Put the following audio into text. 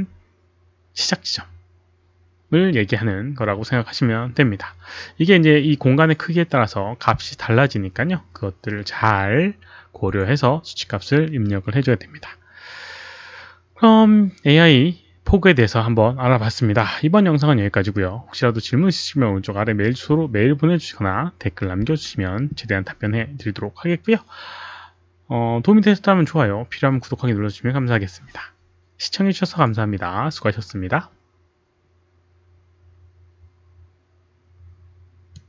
시작 지점을 얘기하는 거라고 생각하시면 됩니다. 이게 이제 이 공간의 크기에 따라서 값이 달라지니까요. 그것들을 잘 고려해서 수치값을 입력을 해줘야 됩니다. 그럼 AI 포그에 대해서 한번 알아봤습니다. 이번 영상은 여기까지고요. 혹시라도 질문 있으시면 오른쪽 아래 메일 주소로 메일 보내주시거나 댓글 남겨주시면 최대한 답변해 드리도록 하겠고요. 도움이 되셨다면 좋아요, 필요하면 구독하기 눌러주시면 감사하겠습니다. 시청해주셔서 감사합니다. 수고하셨습니다.